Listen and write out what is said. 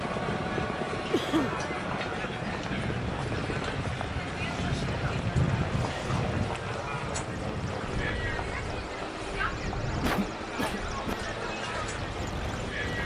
(no speech)